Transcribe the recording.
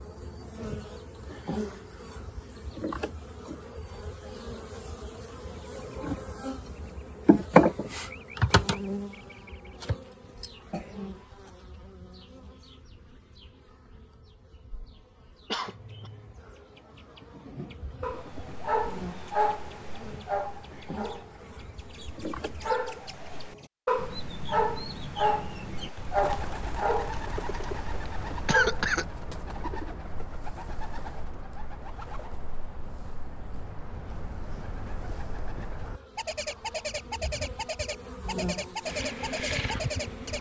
(no speech)